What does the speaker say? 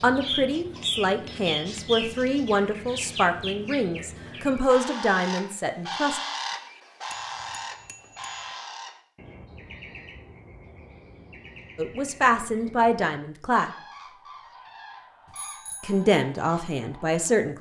On the pretty, slight hands were 3 wonderful, sparkling rings, composed of diamonds set in clusters. It was fastened by a diamond clasp, condemned offhand by a certain